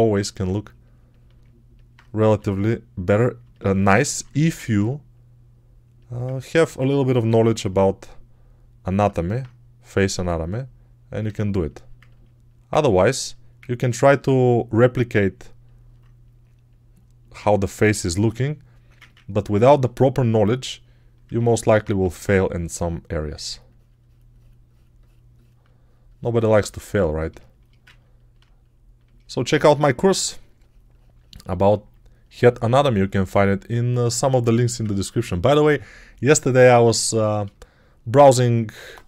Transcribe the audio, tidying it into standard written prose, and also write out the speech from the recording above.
always can look relatively better, nice if you have a little bit of knowledge about anatomy, face anatomy, and you can do it. Otherwise, you can try to replicate how the face is looking, but without the proper knowledge, you most likely will fail in some areas. Nobody likes to fail, right? So check out my course about head anatomy. You can find it in some of the links in the description. By the way, yesterday I was browsing